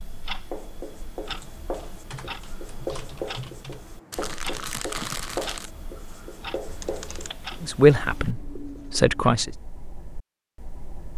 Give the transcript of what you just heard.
This will happen, said Chrysis.